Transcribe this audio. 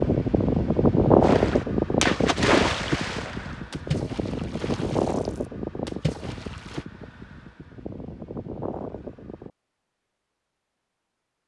(no speech)